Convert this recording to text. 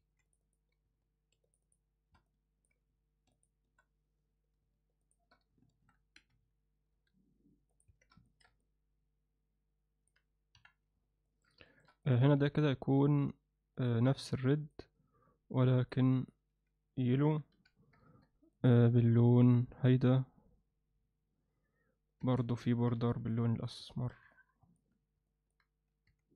هنا ده كده يكون نفس الريد ولكن يلو باللون هيدا، برضو في بوردر باللون الأسمر.